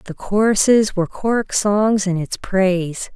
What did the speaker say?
The choruses were choric songs in its praise.